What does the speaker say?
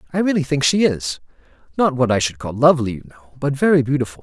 I really think she is. Not what I should call lovely, but very beautiful.